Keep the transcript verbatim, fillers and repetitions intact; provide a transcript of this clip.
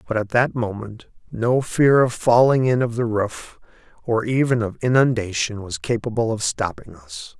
But at that moment, no fear of falling in of the roof or even of inundation was capable of stopping us.